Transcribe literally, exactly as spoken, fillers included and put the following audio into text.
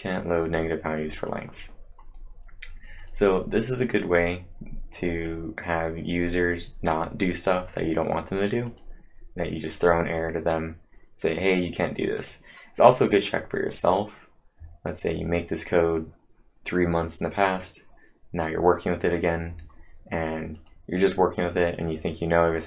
can't load negative values for lengths. So this is a good way to have users not do stuff that you don't want them to do, that you just throw an error to them, say, hey, you can't do this. It's also a good check for yourself. Let's say you make this code three months in the past, now you're working with it again, and you're just working with it and you think you know everything